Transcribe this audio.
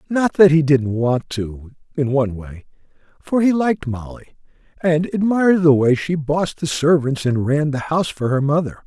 Not that he didn't want to, in one way, for he liked Molly, and admired the way she bossed the servants and ran the house for her mother.